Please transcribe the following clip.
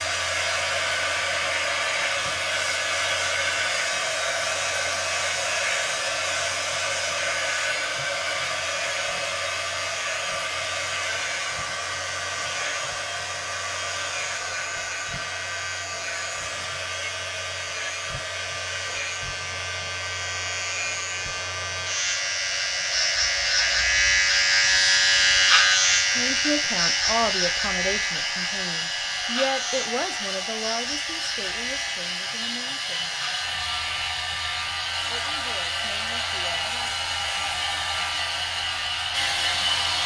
Into account all the accommodation it contained, yet it was one of the largest and stateliest chambers in the mansion. Open doors made me feel